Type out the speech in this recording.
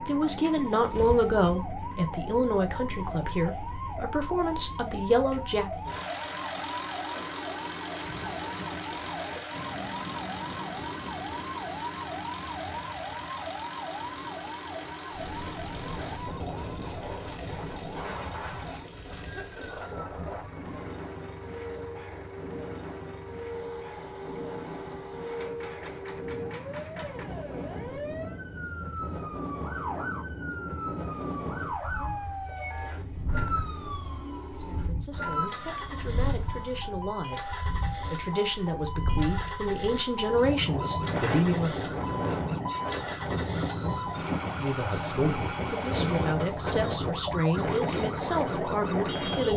There was given not long ago, at the Illinois Country Club here, a performance of the Yellow Jacket. Francisco kept the dramatic tradition alive, a tradition that was bequeathed from the ancient generations. The meaning was neither had spoken. Goodness without excess or strain is in itself an argument given